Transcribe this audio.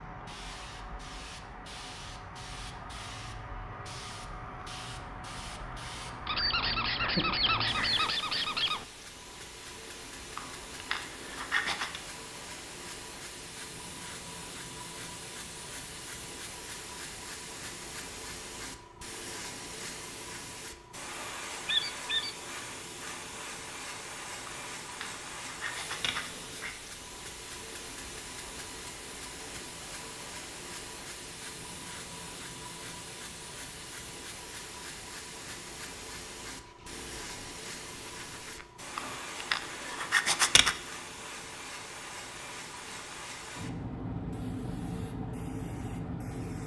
(no speech)